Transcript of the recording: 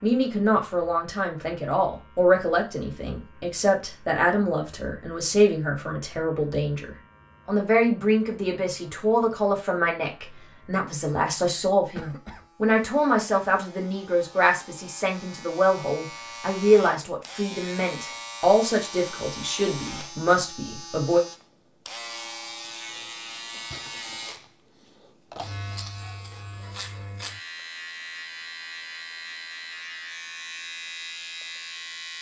Mimi could not for a long time think at all, or recollect anything, except that Adam loved her and was saving her from a terrible danger. On the very brink of the abyss he tore the collar from my neck, and that was the last I saw of him. When I tore myself out of the Negro's grasp as he sank into the well-hole, I realized what freedom meant. All such difficulties should be, must be, avoided.